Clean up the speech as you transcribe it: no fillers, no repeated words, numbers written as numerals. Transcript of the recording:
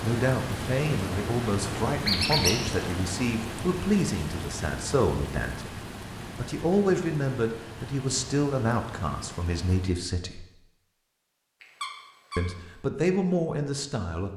No doubt the fame and the almost frightened homage that he received were pleasing to the sad soul of Dante, but he always remembered that he was still an outcast from his native city. But they were more in the style